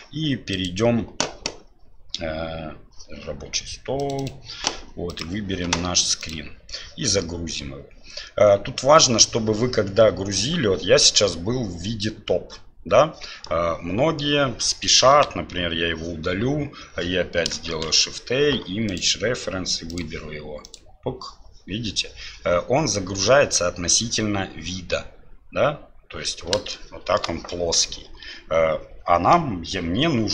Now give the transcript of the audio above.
И перейдем в рабочий стол. Вот, и выберем наш скрин. И загрузим его. Тут важно, чтобы вы, когда грузили, вот я сейчас был в виде топ. Да? Многие спешат, например, я его удалю, и опять сделаю Shift-A, Image Reference и выберу его. Видите? Он загружается относительно вида. Да? То есть вот так он плоский. А мне нужно